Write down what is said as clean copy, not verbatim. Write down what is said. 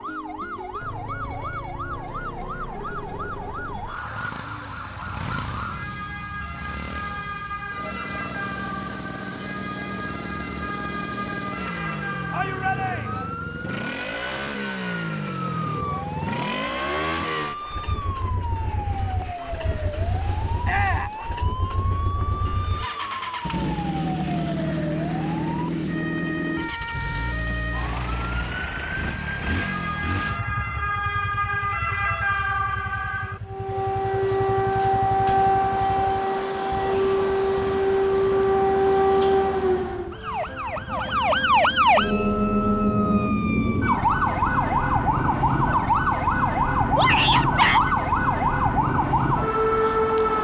(no speech)